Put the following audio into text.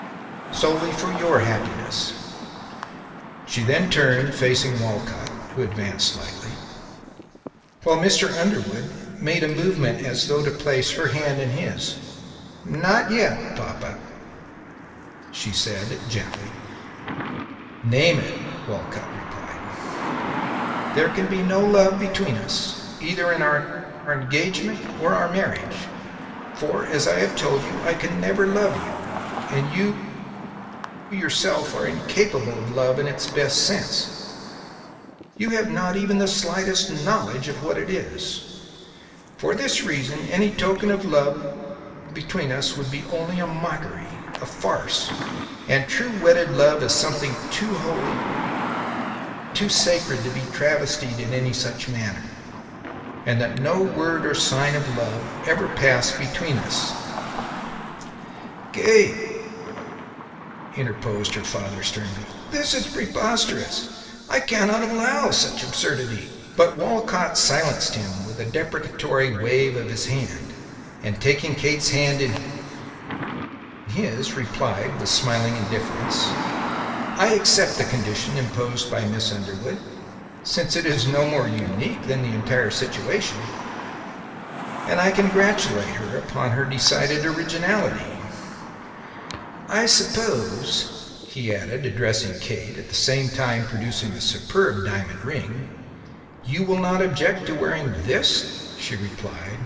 solely for your happiness." She then turned, facing Walcott, who advanced slightly, while Mr. Underwood made a movement as though to place her hand in his. "Not yet, Papa," she said gently. "Name it," Walcott replied. "There can be no love between us, either in our engagement or our marriage. For, as I have told you, I can never love you, and you yourself are incapable of love in its best sense. You have not even the slightest knowledge of what it is. For this reason, any token of love between us would be only a mockery, a farce, and true wedded love is something too holy, too sacred to be travestied in any such manner, and that no word or sign of love ever passed between us." "Gabe," interposed her father sternly, "this is preposterous. I cannot allow such absurdity." But Walcott silenced him with a deprecatory wave of his hand, and taking Kate's hand in his, replied with smiling indifference, "I accept the condition imposed by Miss Underwood, since it is no more unique than the entire situation, and I congratulate her upon her decided originality. I suppose," he added, addressing Kate, at the same time producing a superb diamond ring, "you will not object to wearing this?" she replied,